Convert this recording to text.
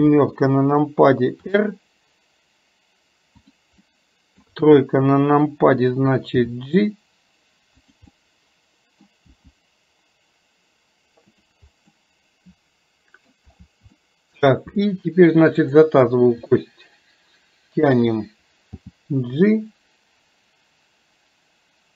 Семерка на нампаде R. Тройка на нампаде значит G. Так, и теперь, значит, за тазовую кость тянем G.